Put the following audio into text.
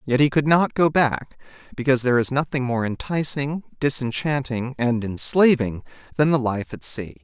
Yet he could not go back, because there is nothing more enticing, disenchanting, and enslaving than the life at sea.